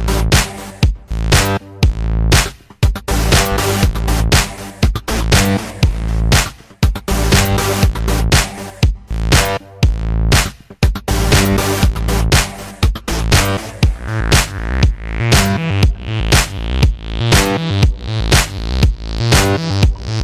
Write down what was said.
(no speech)